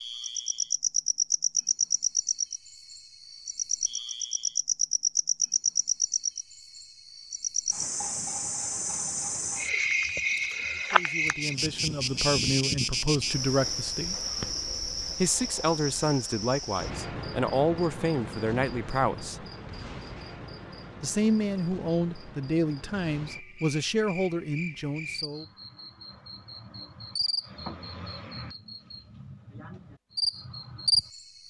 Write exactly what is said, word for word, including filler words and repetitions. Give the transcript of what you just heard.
With the ambition of the parvenu and proposed to direct the state. His six elder sons did likewise, and all were famed for their knightly prowess. The same man who owned the Daily Times was a shareholder in Jones Soap.